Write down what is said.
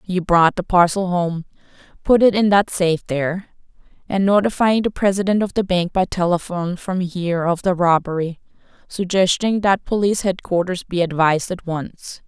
You brought the parcel home, put it in that safe there, and notifying the president of the bank by telephone from here of the robbery, suggesting that police headquarters be advised at once.